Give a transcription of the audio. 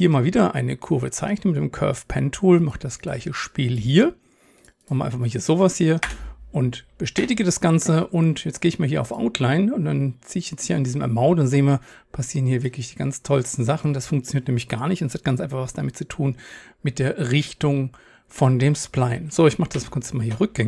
Hier mal wieder eine Kurve zeichnen mit dem Curve Pen Tool. Mache das gleiche Spiel hier. Machen wir einfach mal hier sowas hier und bestätige das Ganze. Und jetzt gehe ich mal hier auf Outline und dann ziehe ich jetzt hier an diesem Amount und sehen wir, passieren hier wirklich die ganz tollsten Sachen. Das funktioniert nämlich gar nicht und es hat ganz einfach was damit zu tun mit der Richtung von dem Spline. So, ich mache das kurz mal hier rückgängig.